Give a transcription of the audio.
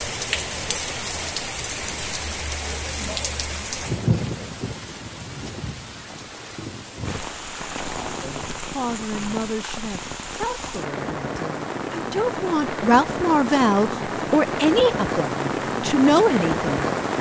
Father and Mother should have calculated. I don't want Ralph Marvell or any of them to know anything.